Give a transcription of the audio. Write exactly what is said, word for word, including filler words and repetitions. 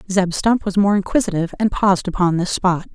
Zeb Stump was more inquisitive and paused upon this spot.